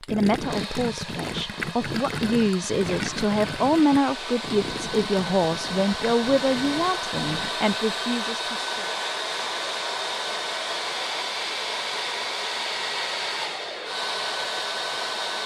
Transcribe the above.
in a matter of horseflesh, of what use is it to have all manner of good gifts if your horse won't go whither you want him, and refuses to stay?